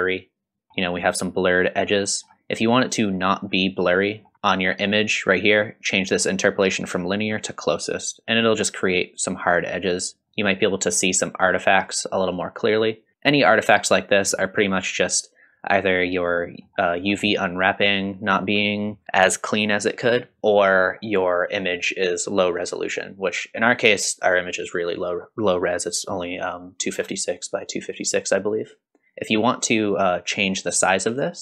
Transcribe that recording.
blurry. You know, we have some blurred edges. If you want it to not be blurry on your image right here, change this interpolation from linear to closest, and it'll just create some hard edges. You might be able to see some artifacts a little more clearly. Any artifacts like this are pretty much just either your UV unwrapping not being as clean as it could, or your image is low resolution, which in our case, our image is really low res. It's only 256 by 256, I believe. If you want to change the size of this,